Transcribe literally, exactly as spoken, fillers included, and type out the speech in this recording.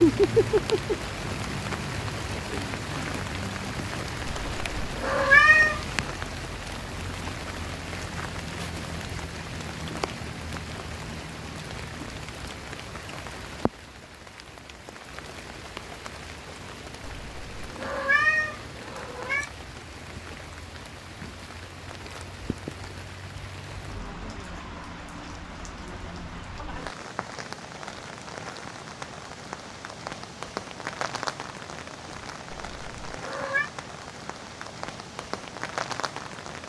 (no speech)